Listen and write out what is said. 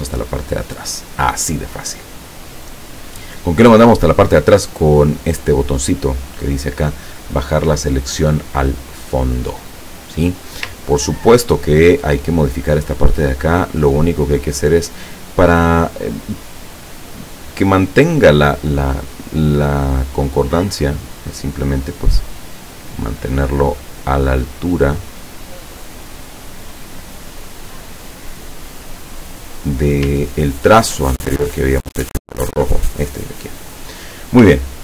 hasta la parte de atrás. Así de fácil. ¿Con qué lo mandamos hasta la parte de atrás? Con este botoncito que dice acá, bajar la selección al fondo, ¿sí? Por supuesto que hay que modificar esta parte de acá. Lo único que hay que hacer es para que mantenga la concordancia, simplemente pues mantenerlo a la altura del trazo anterior que habíamos hecho, color rojo, este de aquí. Muy bien,